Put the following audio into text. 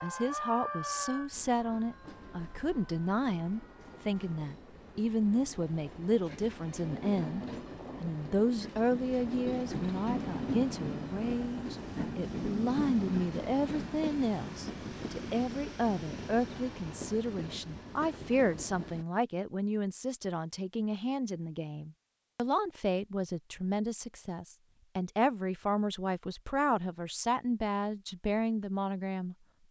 as his heart was so set on it, I couldn't deny him, thinking that even this would make little difference in the end. And in those earlier years, when I got into a rage, it blinded me to everything else, to every other earthly consideration. I feared something like it when you insisted on taking a hand in the game. The lawn fete was a tremendous success, and every farmer's wife was proud of her satin badge bearing the monogram,